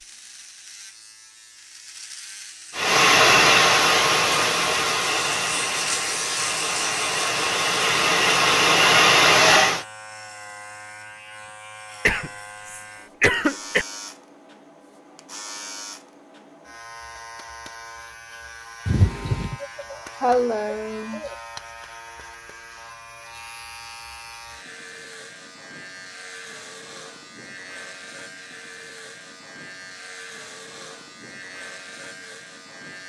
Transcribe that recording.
Hello.